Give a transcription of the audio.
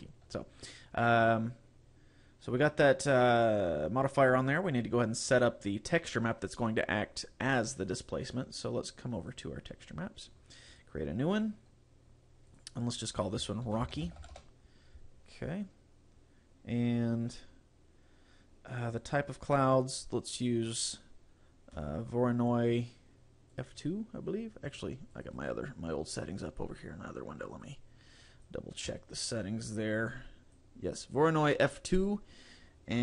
So we got that modifier on there. We need to go ahead and set up the texture map that's going to act as the displacement. So let's come over to our texture maps, create a new one, and let's just call this one Rocky. Okay, and the type of clouds, let's use Voronoi F2, I believe. Actually, I got my old settings up over here in another window. Let me double check the settings there. Yes, Voronoi F2.